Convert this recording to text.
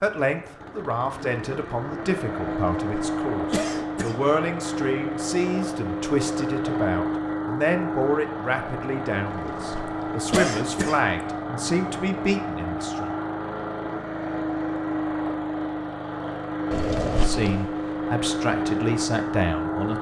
At length the raft entered upon the difficult part of its course. The whirling stream seized and twisted it about, and then bore it rapidly downwards. The swimmers flagged and seemed to be beaten in the stream. Scene abstractedly sat down on a